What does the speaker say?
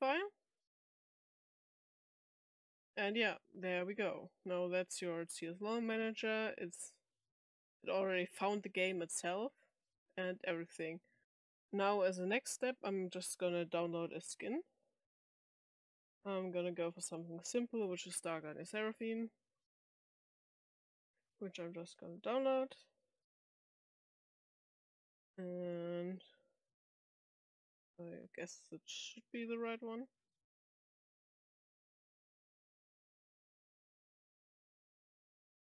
file. And yeah, there we go. Now that's your CSLOM manager. It already found the game itself and everything. Now as a next step, I'm just gonna download a skin. I'm gonna go for something simple, which is Star Guardian Seraphine, which I'm just gonna download. And I guess it should be the right one.